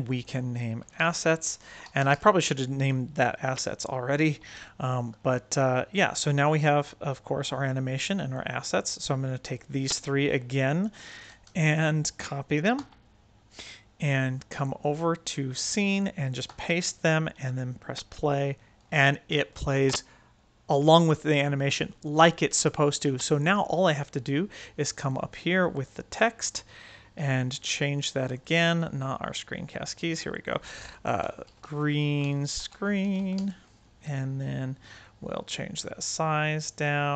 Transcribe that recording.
we can name assets, and I probably should have named that assets already, yeah, so now we have, of course, our animation and our assets. So I'm going to take these three again and copy them and come over to scene and just paste them and then press play, and it plays along with the animation like it's supposed to. So now all I have to do is come up here with the text and change that again, not our screencast keys, here we go, green screen, and then we'll change that size down.